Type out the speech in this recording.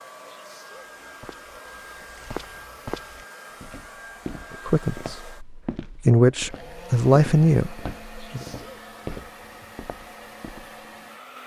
It quickens, in which is life in you.